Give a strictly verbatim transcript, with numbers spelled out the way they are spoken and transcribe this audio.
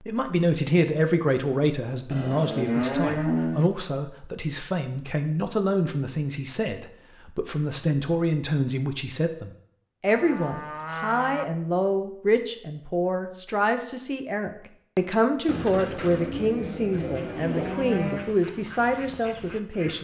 It might be noted here that every great orator has been largely of this type, and also that his fame came not alone from the things he said, but from the stentorian tones in which he said them. Everyone, high and low, rich and poor, strives to see Eric. They come to court where the king sees them, and the queen, who is beside herself with impatience,